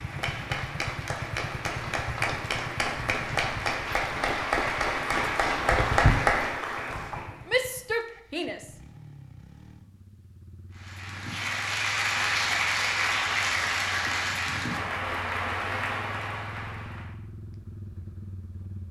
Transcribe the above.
Mr. Penis.